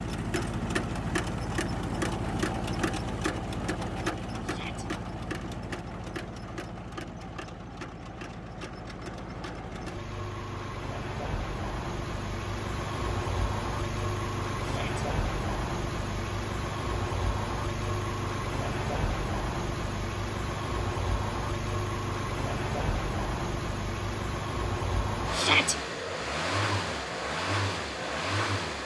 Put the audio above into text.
(no speech)